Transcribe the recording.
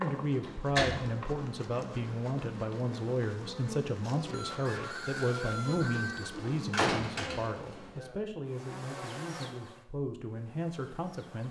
A degree of pride and importance about being wanted by one's lawyers in such a monstrous hurry that was by no means displeasing to Mrs. Bartle, especially as it might be reasonably supposed to enhance her consequence